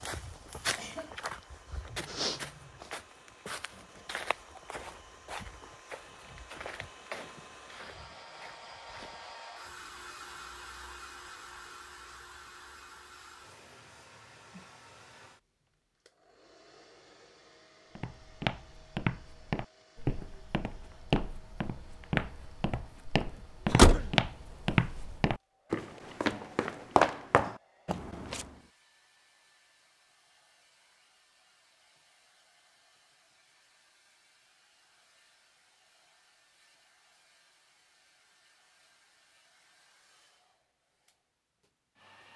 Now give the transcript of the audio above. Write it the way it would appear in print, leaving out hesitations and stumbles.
(no speech)